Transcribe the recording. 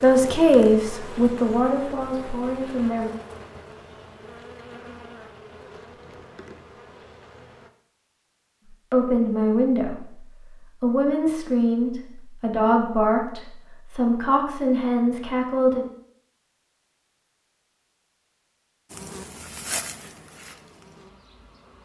Those caves with the waterfalls pouring from them. Opened my window. A woman screamed, a dog barked, some cocks and hens cackled.